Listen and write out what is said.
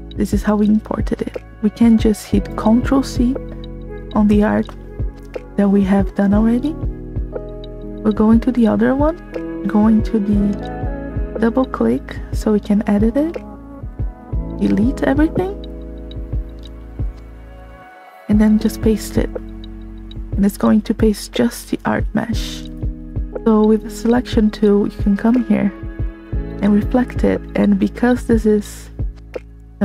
This is how we imported it. We can just hit Ctrl+C on the art that we have done already. We're going to the other one, going to the double click so we can edit it, delete everything, and then just paste it. And it's going to paste just the art mesh. So with the selection tool, you can come here and reflect it, and because this is